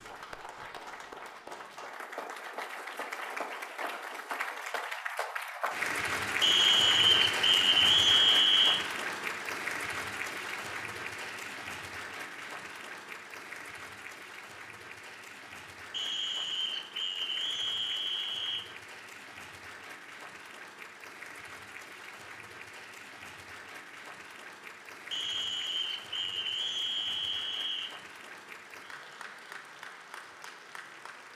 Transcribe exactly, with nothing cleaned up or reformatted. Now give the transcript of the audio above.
(no speech)